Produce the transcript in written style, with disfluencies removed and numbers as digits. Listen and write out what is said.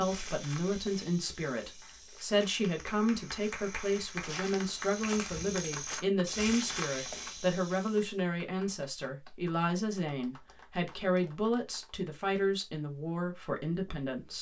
but militant in spirit, said she had come to take her place with the women struggling for liberty in the same spirit that her Revolutionary ancestor, Eliza Zane, had carried bullets to the fighters in the War for Independence.